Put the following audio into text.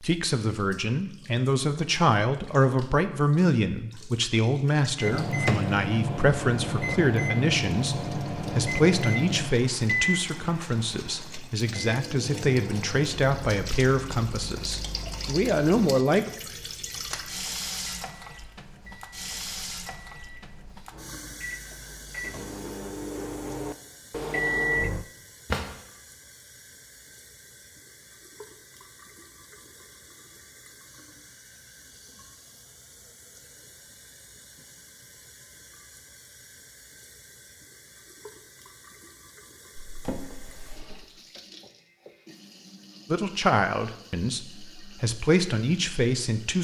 Cheeks of the Virgin and those of the Child are of a bright vermilion, which the Old Master, from a naive preference for clear definitions, has placed on each face in 2 circumferences, as exact as if they had been traced out by a pair of compasses. We are no more like... Little Child has placed on each face in 2